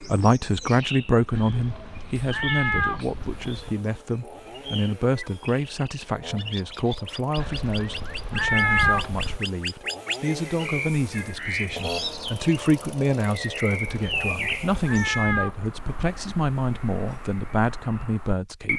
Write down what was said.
A light has gradually broken on him. He has remembered at what butchers he left them, and in a burst of grave satisfaction he has caught a fly off his nose and shown himself much relieved. He is a dog of an easy disposition, and too frequently allows his drover to get drunk. Nothing in shy neighbourhoods perplexes my mind more than the bad company birds keep.